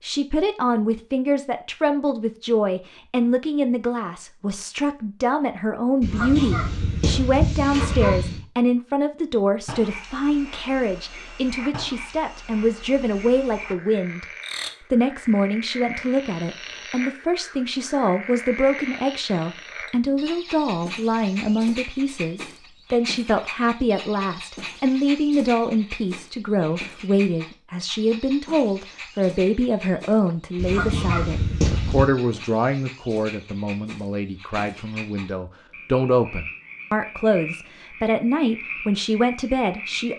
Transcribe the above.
She put it on with fingers that trembled with joy, and looking in the glass, was struck dumb at her own beauty. She went downstairs, and in front of the door stood a fine carriage, into which she stepped and was driven away like the wind. The next morning she went to look at it, and the first thing she saw was the broken eggshell and a little doll lying among the pieces. Then she felt happy at last, and leaving the doll in peace to grow, waited, as she had been told, for a baby of her own to lay beside it. The porter was drawing the cord at the moment Milady cried from her window, "Don't open!" Mark clothes, but at night, when she went to bed, she